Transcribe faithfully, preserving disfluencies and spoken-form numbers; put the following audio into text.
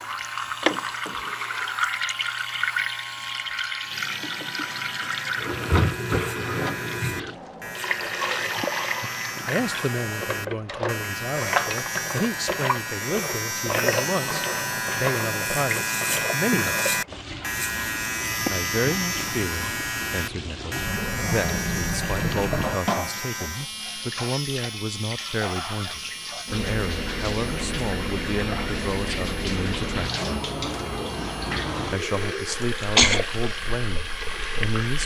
I asked the man if I was going to Lillian's Island for, and he explained that they lived there for more than once, they and other pirates, many of them. I very much fear, answered Nicholas, that, in spite of all precautions taken, the Columbiad was not fairly pointed. An area, however small, would be enough to throw us out of the moon's attraction. I shall have to sleep out on a cold plain, and in this